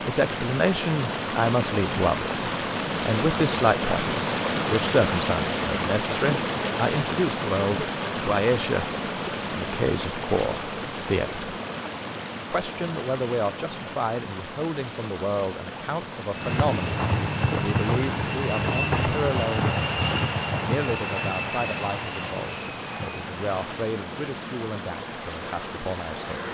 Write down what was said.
Its explanation I must leave to others, and with this slight caveat, which circumstances made necessary, I introduce the world to Ayesha in the case of Kor, the editor. Question whether we are justified in withholding from the world an account of a phenomenon when we believe that we are not here alone, merely because our private life is involved, or because we are afraid of ridicule and doubt being cast upon our state.